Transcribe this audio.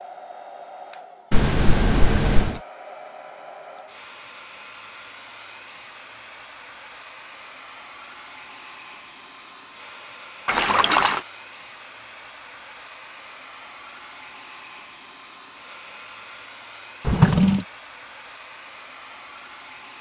(no speech)